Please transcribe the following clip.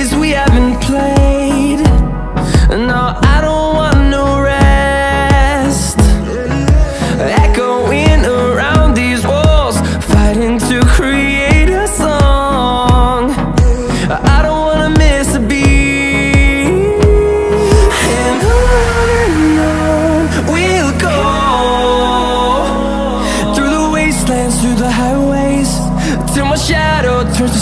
we haven't played. No, I don't want no rest. Echoing around these walls, fighting to create a song. I don't wanna miss a beat. And on we'll go, through the wastelands, through the highways, till my shadow turns to